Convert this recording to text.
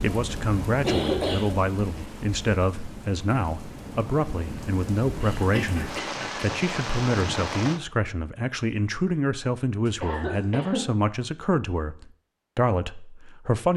It was to come gradually, little by little, instead of, as now, abruptly and with no preparation. That she should permit herself the indiscretion of actually intruding herself into his room had never so much as occurred to her. Darlot, her funny